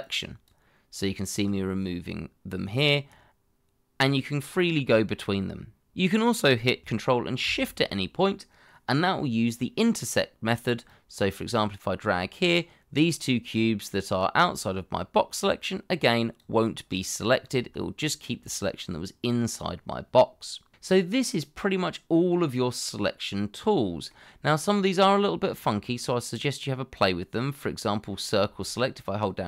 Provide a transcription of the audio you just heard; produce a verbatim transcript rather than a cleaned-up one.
selection. So you can see me removing them here, and you can freely go between them. You can also hit Control and Shift at any point, and that will use the intersect method. So for example, if I drag here, these two cubes that are outside of my box selection, again, won't be selected. It will just keep the selection that was inside my box. So this is pretty much all of your selection tools. Now some of these are a little bit funky, so I suggest you have a play with them. For example, circle select, if I hold down